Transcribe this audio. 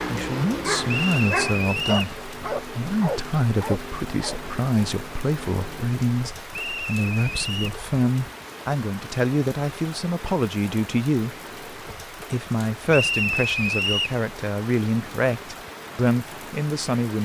You should not smile so often. I'm tired of your pretty surprise, your playful upbraidings, and the raps of your fun. I'm going to tell you that I feel some apology due to you. If my first impressions of your character are really incorrect, then in the sunny winter